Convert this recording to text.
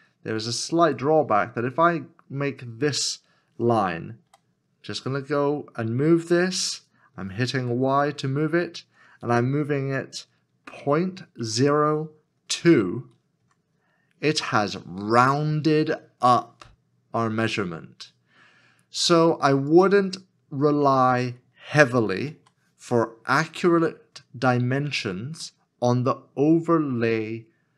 There is a slight drawback that if I make this line, just going to go and move this, I'm hitting Y to move it, and I'm moving it 0.02, it has rounded up our measurement. So I wouldn't rely heavily for accurate dimensions on the overlay